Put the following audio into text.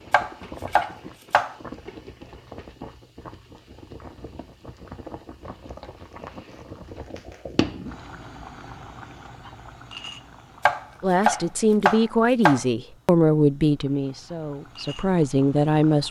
Last, it seemed to be quite easy. Former would be to me so surprising that I must